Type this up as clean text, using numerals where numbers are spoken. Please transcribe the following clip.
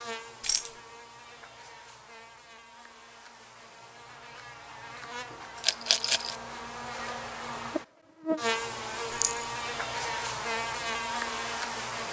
(no speech)